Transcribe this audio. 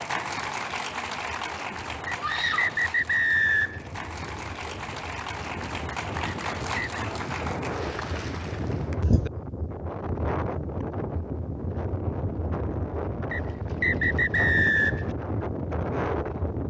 (no speech)